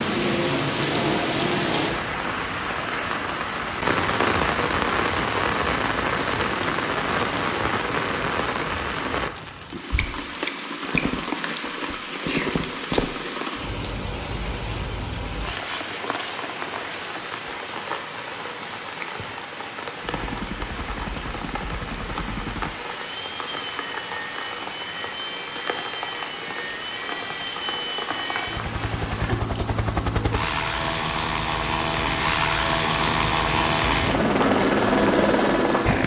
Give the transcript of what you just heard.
(no speech)